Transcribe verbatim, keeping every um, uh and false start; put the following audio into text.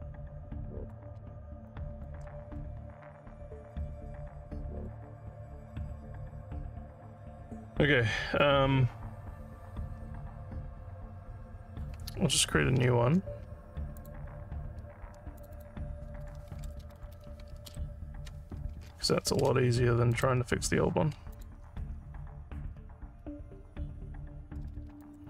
Okay, um, we'll just create a new one. Because that's a lot easier than trying to fix the old one.